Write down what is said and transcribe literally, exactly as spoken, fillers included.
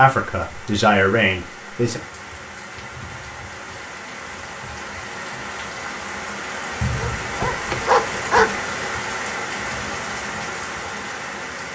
Africa, desire rain. They say